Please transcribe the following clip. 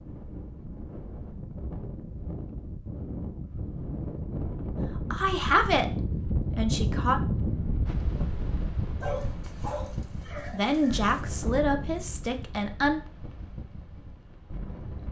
I have it! And she caught. Then Jack slid up his stick and